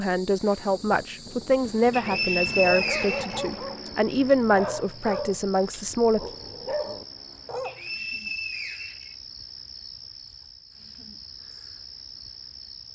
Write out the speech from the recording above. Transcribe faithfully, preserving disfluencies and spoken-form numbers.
hand does not help much, for things never happen as they are expected to, and even months of practice amongst the smaller